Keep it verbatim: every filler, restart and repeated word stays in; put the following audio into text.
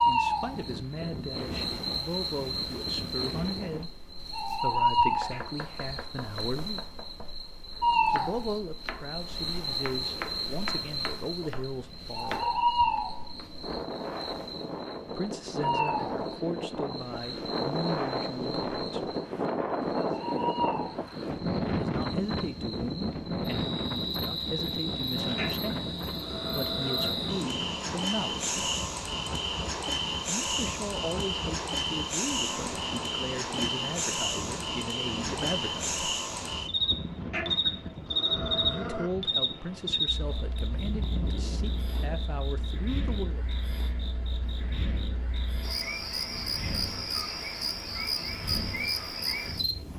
In spite of his mad dash, Bobo, with spurs on ahead, arrived exactly half an hour late. So Bobo left the proud city of Ziz once again to go over the hills far away. Princess Zenza and her court stood by, mourning their jeweled parents. One does not hesitate to wound, and one does not hesitate to misunderstand, but he is free from knowledge. Mister Shaw always hastens to agree with those who declare he is an advertiser in an age of advertising. When told how the princess herself had commanded him to seek the half hour through the world,